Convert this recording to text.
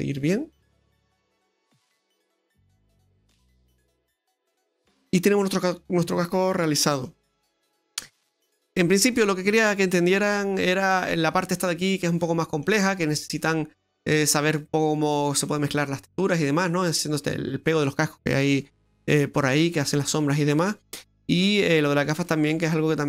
ir bien. Y tenemos nuestro casco realizado. En principio lo que quería que entendieran era en la parte esta de aquí, que es un poco más compleja, que necesitan saber cómo se pueden mezclar las texturas y demás, ¿no? Haciendo el pego de los cascos que hay por ahí, que hacen las sombras y demás. Y lo de las gafas también, que es algo que también